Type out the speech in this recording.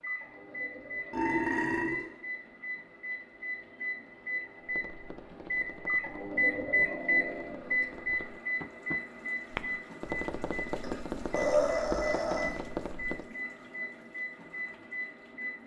(no speech)